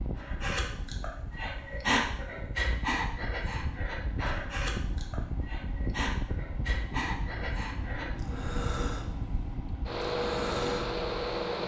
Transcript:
(no speech)